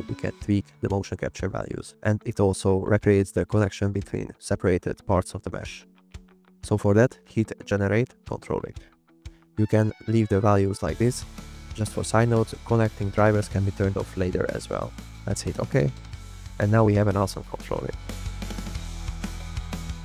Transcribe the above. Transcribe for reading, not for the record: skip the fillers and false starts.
we can tweak the motion capture values. And it also recreates the connection between separated parts of the mesh. So for that, hit generate controlling. You can leave the values like this. Just for side notes, connecting drivers can be turned off later as well. Let's hit OK. And now we have an awesome control rig.